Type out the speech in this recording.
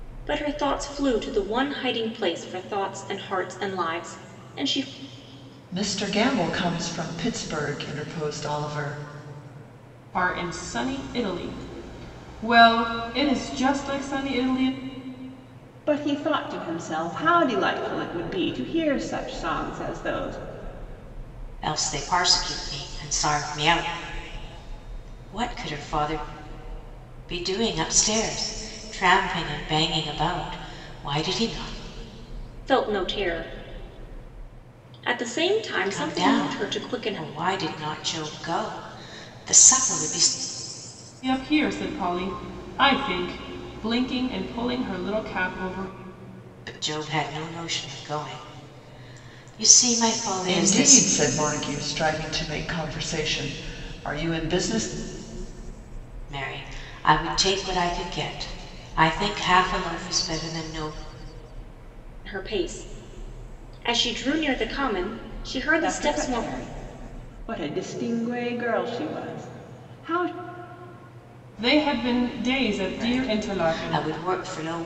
But her thoughts flew to the one hiding place for thoughts and hearts and lives, and she... Mr. Gamble comes from Pittsburgh, interposed Oliver. Are in sunny Italy. Well, it is just like sunny Italy. But he thought to himself how delightful it would be to hear such songs as those. Else they persecute me and starve me out. What could her father be doing upstairs, tramping and banging about? Why did he not? Felt no terror. At the same time, something moved her to quicken her. Why did not Joe go? The supper would be... Up here, said Polly, I think, blinking and pulling her little cap over. But Job had no notion of going. You see, my folly is this... Indeed, said Montague, striving to make conversation. Are you in business? Mary, I would take what I could get. I think half a loaf is better than no... Her pace. As she drew near the common, she heard the steps more... What a distinguée girl she was. How... They had been days of dear Interlaken. I would work for no